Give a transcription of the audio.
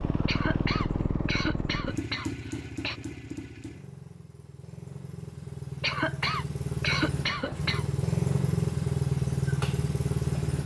(no speech)